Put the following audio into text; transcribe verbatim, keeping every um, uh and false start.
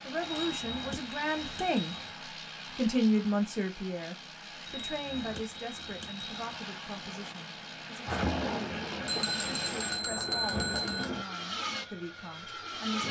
"The Revolution was a grand thing," continued Monsieur Pierre, betraying by this desperate and provocative proposition his extreme anger, and, as if to express all that was in his mind, the Vicomte and Monsieur.